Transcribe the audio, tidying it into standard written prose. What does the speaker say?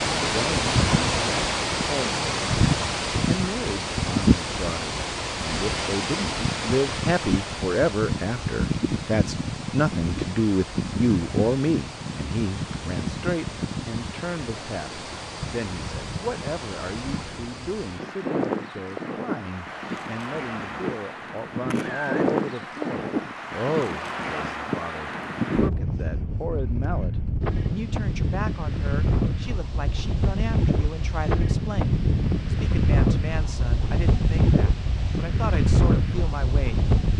They didn't live happy forever after. That's nothing to do with you or me. And he ran straight and turned the tap. Then he said, "Whatever are you two doing, sitting there crying and letting the beer run all over the floor?" "Oh," says Father, "look at that horrid mallet." When you turned your back on her, she looked like she'd run after you and try to explain. Speaking man to man, son, I didn't think that. But I thought I'd sort of feel my way.